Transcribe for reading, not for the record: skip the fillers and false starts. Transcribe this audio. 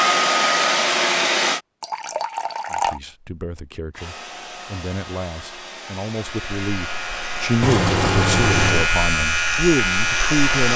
Peace to Bertha Kircher. And then at last, and almost with relief, she knew that the pursuers were upon them. Wind creeping